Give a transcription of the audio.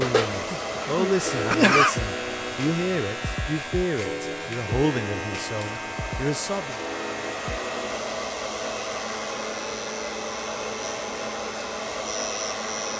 Oh, listen. You hear it, you fear it, you're holding it in so, you're sobbing.